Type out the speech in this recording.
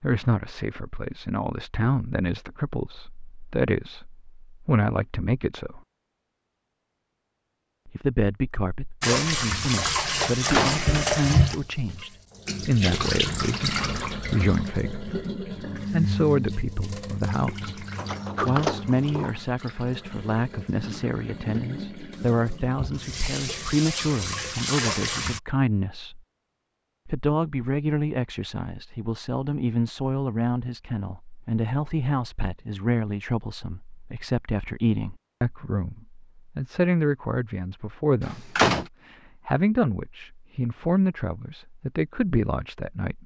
There is not a safer place in all this town than is the Cripples. That is, when I like to make it so. If the bed be carpet, well and decent enough, but it be often cleansed or changed. In that way at least, rejoined Fagin. And so are the people of the house. Whilst many are sacrificed for lack of necessary attendance, there are thousands who perish prematurely from overdoses of kindness. If a dog be regularly exercised, he will seldom even soil around his kennel, and a healthy house pet is rarely troublesome, except after eating. Back room, and setting the required viands before them. Having done which, he informed the travelers that they could be lodged that night